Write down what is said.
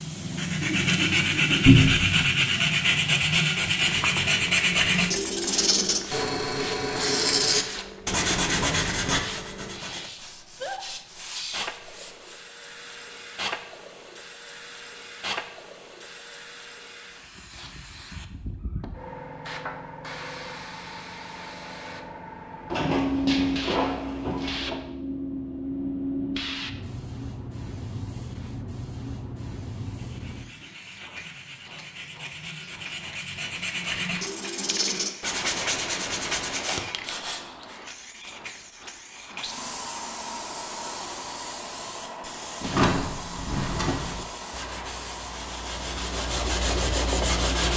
(no speech)